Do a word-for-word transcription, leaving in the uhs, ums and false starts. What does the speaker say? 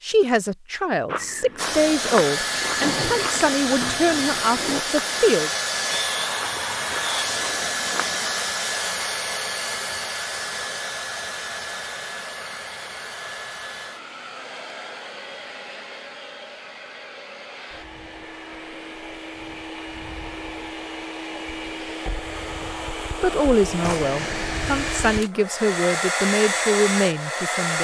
She has a child six days old, and Plant Sunny would turn her out into the field. But all is now well. Plant Sunny gives her word that the maid shall remain for some days.